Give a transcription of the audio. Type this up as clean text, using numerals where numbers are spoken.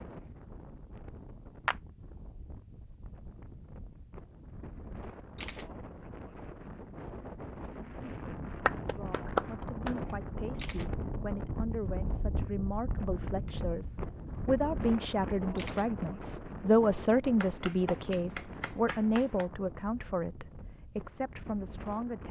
Rock must have been quite pasty when it underwent such remarkable flexures without being shattered into fragments. Though asserting this to be the case, we're unable to account for it, except from the strong